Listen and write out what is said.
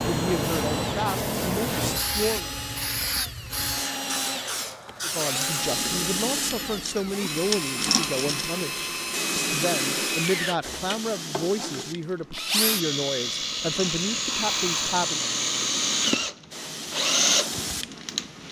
would be exert all the fast and move slowly. God's justice would not suffer so many villainies to go unpunished. Then, amid that clamor of voices, we heard a peculiar noise, and from beneath the captain's cabin,